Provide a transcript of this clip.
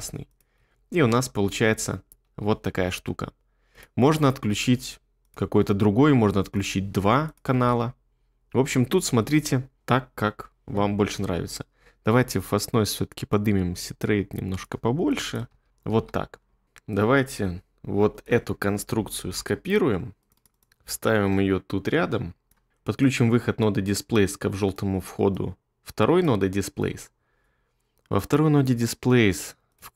И у нас получается вот такая штука. Можно отключить какой-то другой, можно отключить 2 канала. В общем, тут смотрите так, как вам больше нравится. Давайте Fast Noise все-таки поднимем Setrate немножко побольше. Вот так. Давайте вот эту конструкцию скопируем. Вставим ее тут рядом. Подключим выход ноды Displace к желтому входу второй ноды Displace. Во второй ноде Displace